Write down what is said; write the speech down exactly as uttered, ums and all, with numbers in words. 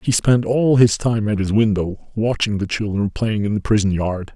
He spent all his time at his window, watching the children playing in the prison yard.